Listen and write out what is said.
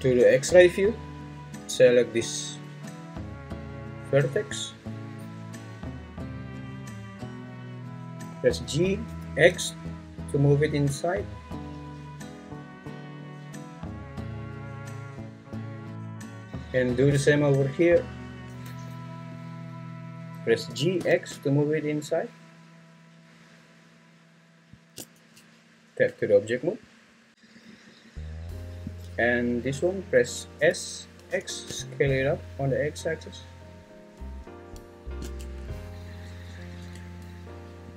To the X-ray view, select this vertex, press G, X to move it inside, and do the same over here. Press G, X to move it inside. Tap to the object mode. And this one, press S, X, scale it up on the X axis.